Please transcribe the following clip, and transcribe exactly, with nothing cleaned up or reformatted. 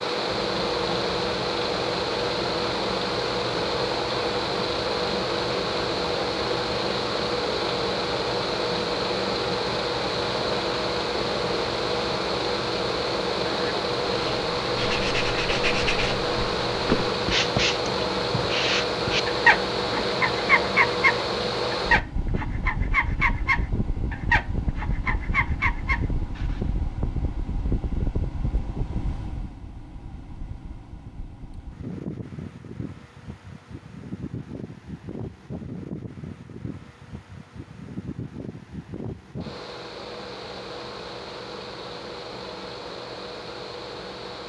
(no speech)